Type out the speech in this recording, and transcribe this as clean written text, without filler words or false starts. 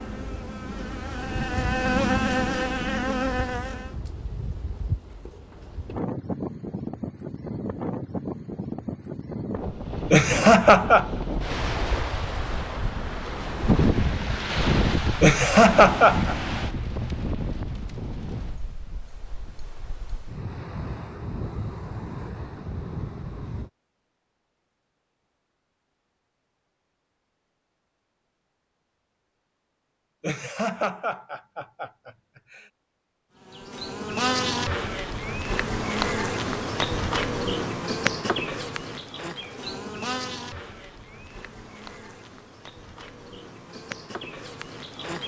(no speech)